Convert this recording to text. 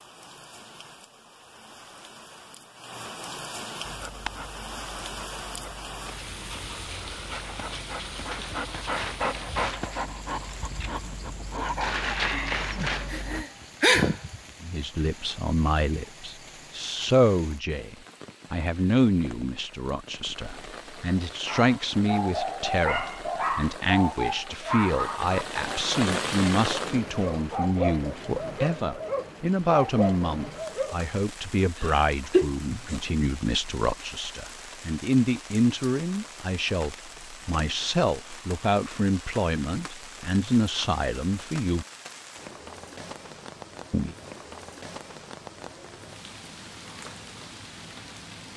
His lips on my lips. So, Jay, I have known you, Mr. Rochester, and it strikes me with terror and anguish to feel I absolutely must be torn from you forever. In about a month, I hope to be a bridegroom, continued Mr. Rochester, and in the interim I shall myself look out for employment and an asylum for you.